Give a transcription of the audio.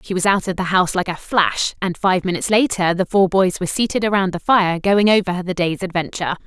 He was out of the house like a flash, and 5 minutes later, the 4 boys were seated around the fire going over the day's adventure.